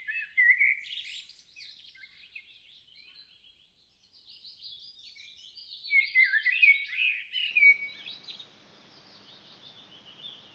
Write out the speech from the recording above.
(no speech)